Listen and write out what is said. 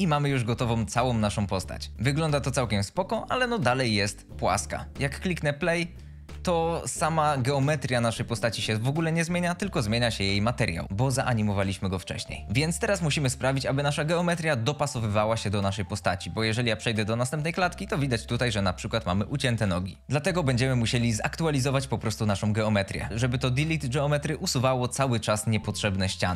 i mamy już gotową całą naszą postać. Wygląda to całkiem spoko, ale no dalej jest płaska. Jak kliknę play, to sama geometria naszej postaci się w ogóle nie zmienia, tylko zmienia się jej materiał, bo zaanimowaliśmy go wcześniej. Więc teraz musimy sprawić, aby nasza geometria dopasowywała się do naszej postaci, bo jeżeli ja przejdę do następnej klatki, to widać tutaj, że na przykład mamy ucięte nogi. Dlatego będziemy musieli zaktualizować po prostu naszą geometrię, żeby to delete geometry usuwało cały czas niepotrzebne ściany.